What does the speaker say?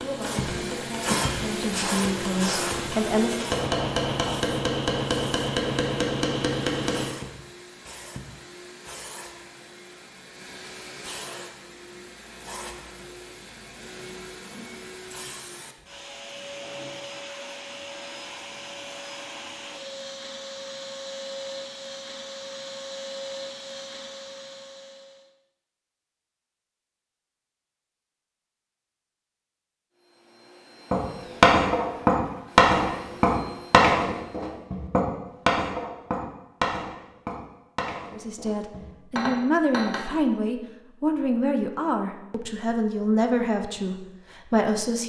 Dad, and your mother in a fine way, wondering where you are. Hope to heaven you'll never have to. My associate